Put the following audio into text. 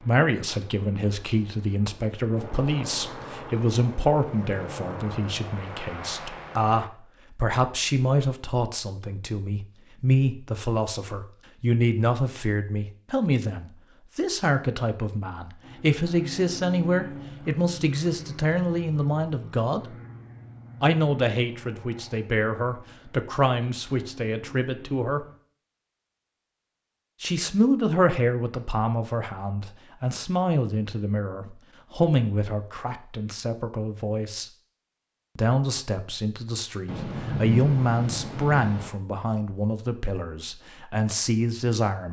Marius had given his key to the inspector of police. It was important, therefore, that he should make haste. Ah, perhaps she might have taught something to me, the philosopher. You need not have feared me. Tell me then, this archetype of man, if it exists anywhere, it must exist eternally in the mind of God? I know the hatred which they bear her, the crimes which they attribute to her. She smoothed her hair with the palm of her hand, and smiled into the mirror, humming with her cracked and sepulchral voice. Down the steps into the street, a young man sprang from behind one of the pillars, and seized his arm.